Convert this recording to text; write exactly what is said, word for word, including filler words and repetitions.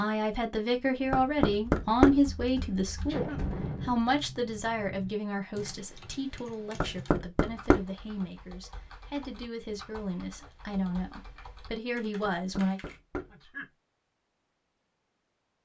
I've had the vicar here already, on his way to the school. How much the desire of giving our hostess a teetotal lecture for the benefit of the haymakers had to do with his girliness, I don't know. But here he was when I...